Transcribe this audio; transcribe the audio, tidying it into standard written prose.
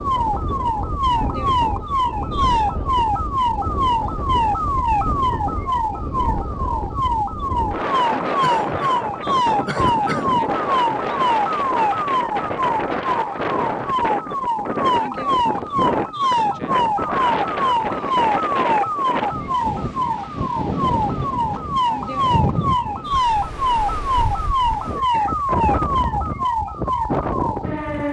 (no speech)